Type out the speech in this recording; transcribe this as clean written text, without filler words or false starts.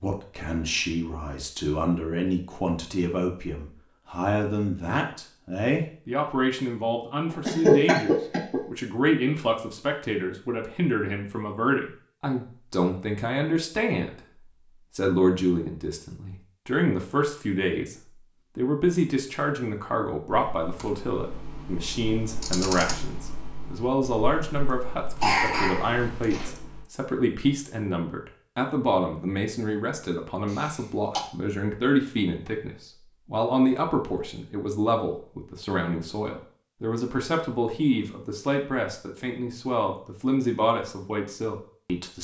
What can she rise to, under any quantity of opium? Higher than that, eh? The operation involved unforeseen dangers, which a great influx of spectators would have hindered him from averting. I don't think I understand, said Lord Julian distantly. During the first few days, they were busy discharging the cargo brought by the flotilla, the machines and the rations, as well as a large number of huts constructed of iron plates, separately pieced and numbered. At the bottom, the masonry rested upon a massive block measuring 30 feet in thickness, while on the upper portion it was level with the surrounding soil. There was a perceptible heave of the slight breast that faintly swelled the flimsy bodice of white silk.